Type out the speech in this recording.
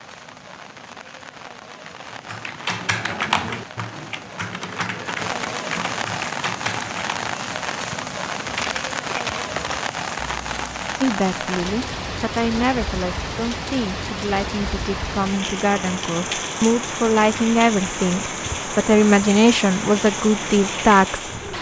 Feel that, Lily, that I nevertheless don't think you'd like me to keep coming to Gardencourt, mood for liking everything, but her imagination was a good deal taxed.